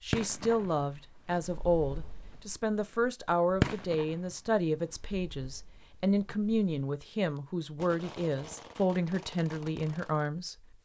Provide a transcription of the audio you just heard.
She still loved, as of old, to spend the first hour of the day in the study of its pages, and in communion with Him whose Word it is, folding her tenderly in her arms.